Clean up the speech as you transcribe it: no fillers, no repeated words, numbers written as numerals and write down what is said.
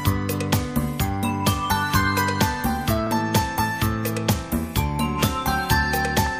(no speech)